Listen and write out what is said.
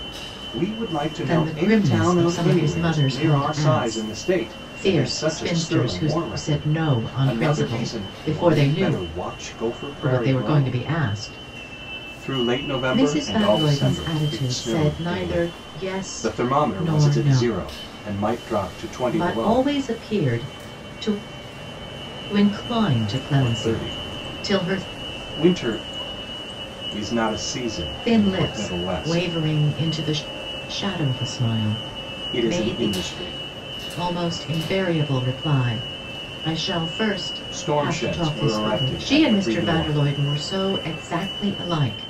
We would like to know any town of anywhere near our size in the state. Fierce spinsters who said no on principle before they knew what they were going to be asked. Through late November Mrs. and all December, attitude said neither yes the thermometer nor was at no. 0 and might drop to 20 but below. Always appeared to incline to clemency till her winter is not a season. Thin lips wavering into the shadow of a smile. It is an industry. Almost invariable reply. I shall first storm have to talk this over. She and Mr. van der Luyden were so exactly alike